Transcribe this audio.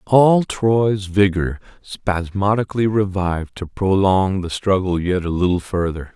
All Troy's vigor spasmodically revived to prolong the struggle yet a little further.